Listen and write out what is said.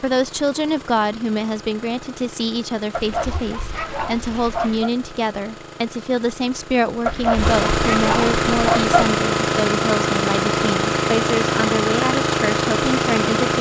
For those children of God whom it has been granted to see each other face to face, and to hold communion together, and to feel the same Spirit working in both, will never more be sundered, though the hills may lie between. Placers, on their way out of church, hoping for an invitation